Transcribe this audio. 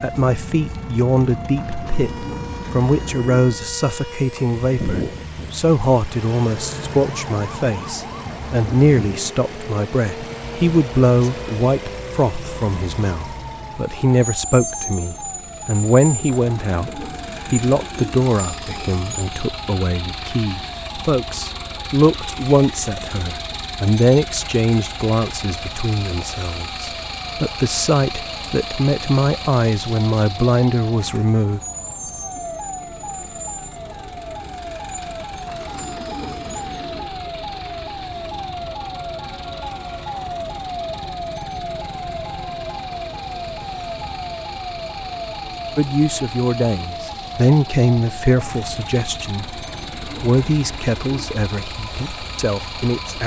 At my feet yawned a deep pit, from which arose a suffocating vapour, so hot it almost scorched my face, and nearly stopped my breath. He would blow white froth from his mouth, but he never spoke to me, and when he went out, he locked the door after him and took away the key. Folks looked once at her, and then exchanged glances between themselves, but the sight that met my eyes when my blinder was removed good use of your days. Then came the fearful suggestion, were these kettles ever heated? In its